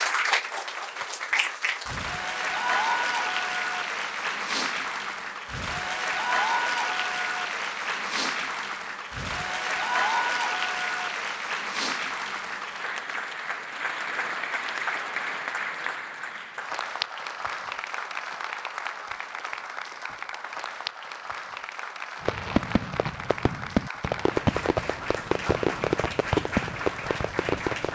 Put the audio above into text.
(no speech)